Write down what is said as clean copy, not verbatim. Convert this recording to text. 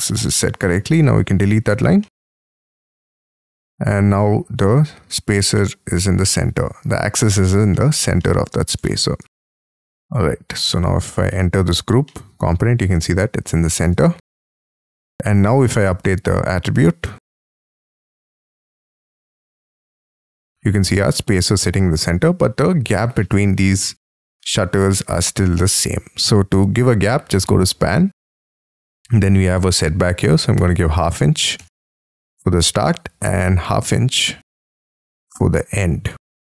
This is set correctly. Now we can delete that line. And now the spacer is in the center. The axis is in the center of that spacer. All right. So now if I enter this group component, you can see that it's in the center. And now if I update the attribute, you can see our spacer sitting in the center, but the gap between these shutters are still the same. So to give a gap, just go to span. Then we have a setback here. So I'm going to give 1/2 inch for the start and 1/2 inch for the end.